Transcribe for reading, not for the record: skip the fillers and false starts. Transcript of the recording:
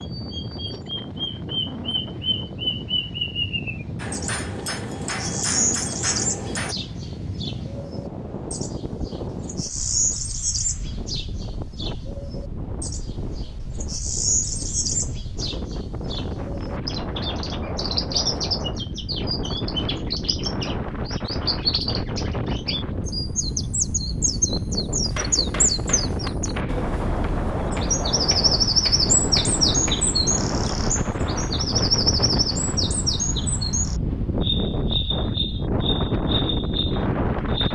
(no speech)